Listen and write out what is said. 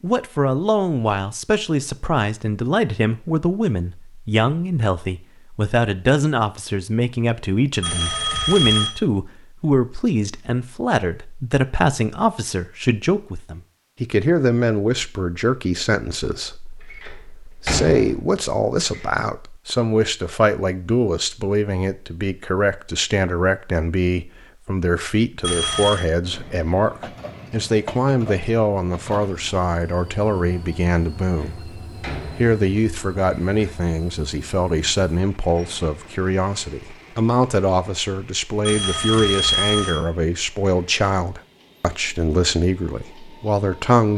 What for a long while specially surprised and delighted him were the women, young and healthy, without a dozen officers making up to each of them. Women, too, who were pleased and flattered that a passing officer should joke with them. He could hear the men whisper jerky sentences. "Say, what's all this about?" Some wished to fight like duelists, believing it to be correct to stand erect and be, from their feet to their foreheads, a mark. As they climbed the hill on the farther side, artillery began to boom. Here the youth forgot many things as he felt a sudden impulse of curiosity. A mounted officer displayed the furious anger of a spoiled child, watched and listened eagerly, while their tongues